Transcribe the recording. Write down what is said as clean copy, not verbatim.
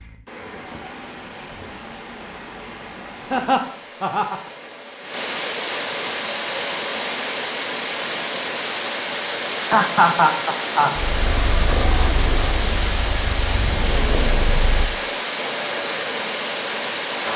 (no speech)